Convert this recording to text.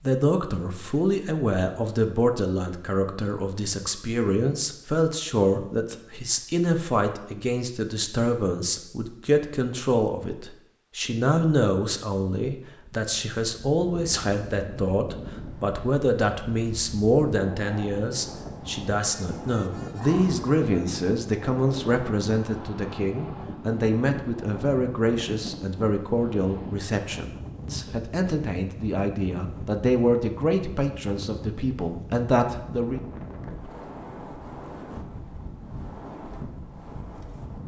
The Doctor, fully aware of the borderline character of this experience, felt sure that his inner fight against the disturbance would get control of it. She now knows only that she has always had that thought, but whether that means more than 10 years, she does not know. These grievances the Commons represented to the King, and they met with a very gracious and very cordial reception. Had entertained the idea that they were the great patrons of the people, and that the